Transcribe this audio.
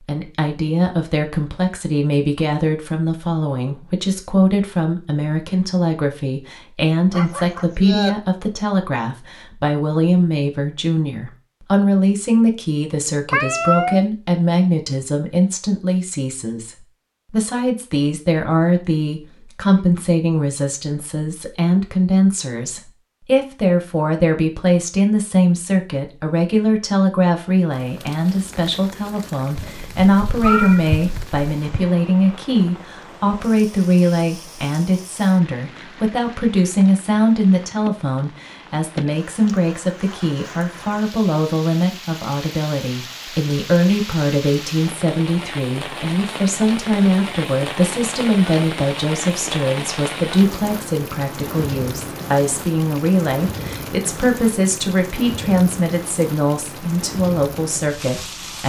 An idea of their complexity may be gathered from the following, which is quoted from American Telegraphy and Encyclopedia of the Telegraph by William Maver, Jr. On releasing the key, the circuit is broken and magnetism instantly ceases. Besides these, there are the compensating resistances and condensers. If, therefore, there be placed in the same circuit a regular telegraph relay and a special telephone, an operator may, by manipulating a key, operate the relay and its sounder without producing a sound in the telephone, as the makes and breaks of the key are far below the limit of audibility. In the early part of 1873, and for some time afterward, the system invented by Joseph Stearns was the duplex in practical use. As being a relay, its purpose is to repeat transmitted signals into a local circuit.